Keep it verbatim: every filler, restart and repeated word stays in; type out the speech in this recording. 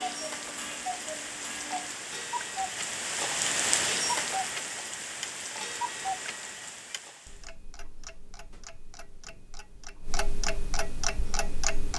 (no speech)